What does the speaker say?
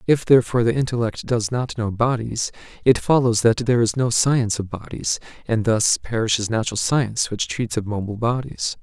If therefore the intellect does not know bodies, it follows that there is no science of bodies, and thus perishes natural science which treats of mobile bodies.